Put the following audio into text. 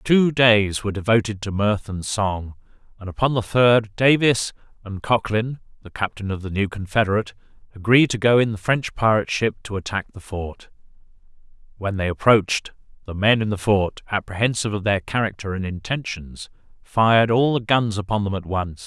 2 days were devoted to mirth and song, and upon the 3rd, Davis and Coquelin, the captain of the new Confederate, agreed to go in the French pirate ship to attack the fort. When they approached, the men in the fort, apprehensive of their character and intentions, fired all the guns upon them at once.